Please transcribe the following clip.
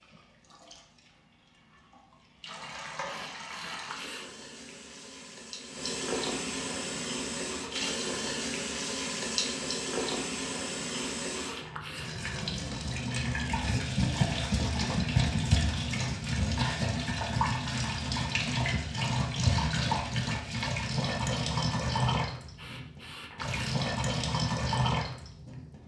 (no speech)